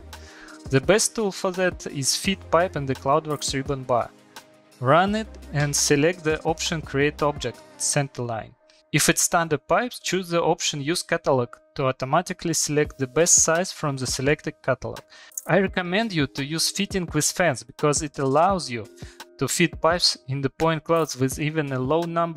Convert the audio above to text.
The best tool for that is FeedPipe and the CloudWorks ribbon bar. Run it and select the option Create Object Centerline. If it's standard pipes, choose the option Use Catalog to automatically select the best size from the selected catalog. I recommend you to use fitting with fans because it allows you to fit pipes in the point clouds with even a low number